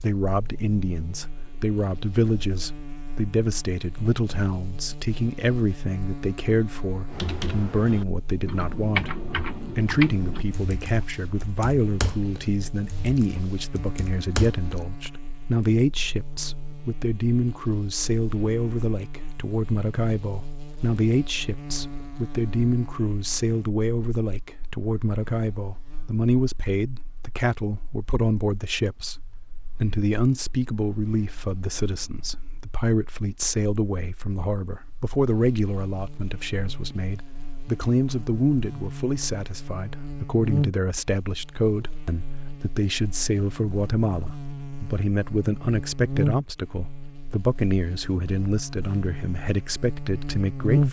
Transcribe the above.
They robbed Indians. They robbed villages. They devastated little towns, taking everything that they cared for and burning what they did not want, and treating the people they captured with viler cruelties than any in which the buccaneers had yet indulged. Now the 8 ships, with their demon crews, sailed away over the lake toward Maracaibo. Now the 8 ships, with their demon crews, sailed away over the lake toward Maracaibo. The money was paid, the cattle were put on board the ships, and to the unspeakable relief of the citizens, the pirate fleet sailed away from the harbor. Before the regular allotment of shares was made, the claims of the wounded were fully satisfied, according to their established code, and that they should sail for Guatemala. But he met with an unexpected obstacle. The buccaneers who had enlisted under him had expected to make great